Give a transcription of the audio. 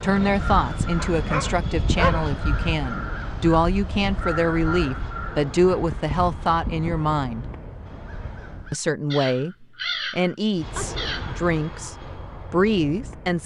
Turn their thoughts into a constructive channel if you can. Do all you can for their relief, but do it with the health thought in your mind. A certain way, and eats, drinks, breathes, and